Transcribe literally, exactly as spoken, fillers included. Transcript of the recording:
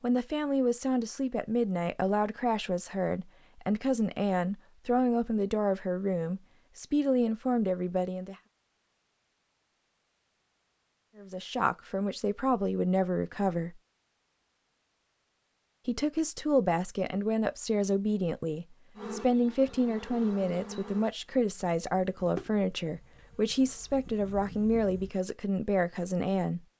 When the family was sound asleep at midnight a loud crash was heard, and Cousin Ann, throwing open the door of her room, speedily informed everybody in the house it was a shock from which they probably would never recover. He took his tool basket and went upstairs obediently, spending fifteen or twenty minutes with the much criticized article of furniture, which he suspected of rocking merely because it couldn't bear Cousin Ann.